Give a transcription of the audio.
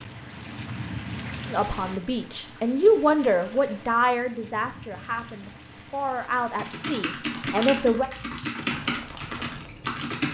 upon the beach, and you wonder what dire disaster happened far out at sea, and if the